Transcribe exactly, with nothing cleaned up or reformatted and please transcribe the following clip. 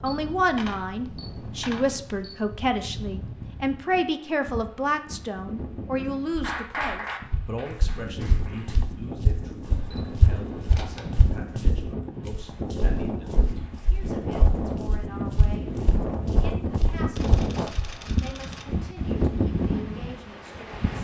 "Only one, mind," she whispered coquettishly. "And pray be careful of Blackstone, or you'll lose the place." But all expressions of beauty lose their truth as they compel the concept of patronage of gross and indifferent. "Here's a bit that's boring our way. In the passengers, they must continue to keep the engagement strictly